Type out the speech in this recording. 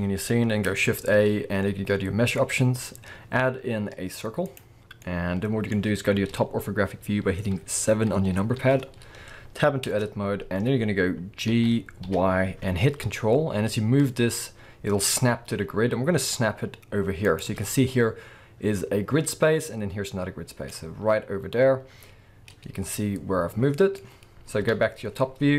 in your scene and go Shift A, and you can go to your mesh options, add in a circle, and then what you can do is go to your top orthographic view by hitting 7 on your number pad, tab into edit mode, and then you're going to go G, Y, and hit Control, and as you move this, it'll snap to the grid, and we're going to snap it over here. So you can see here is a grid space, and then here's another grid space. So right over there, you can see where I've moved it. So go back to your top view.